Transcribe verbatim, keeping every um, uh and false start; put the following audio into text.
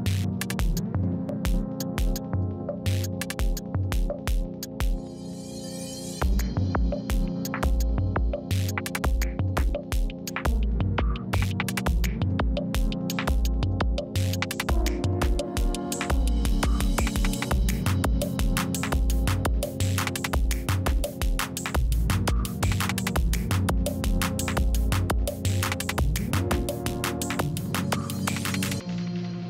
(no speech)